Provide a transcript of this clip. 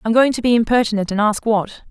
I'm going to be impertinent and ask what.